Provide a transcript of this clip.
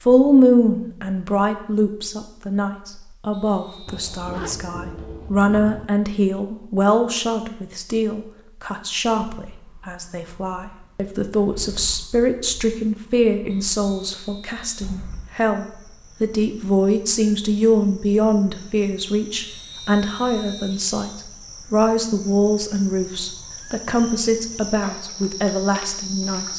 Full moon and bright loops up the night above the starry sky. Runner and heel, well shod with steel, cut sharply as they fly. If the thoughts of spirit-stricken fear in souls forecasting hell, the deep void seems to yawn beyond fear's reach, and higher than sight rise the walls and roofs that compass it about with everlasting night.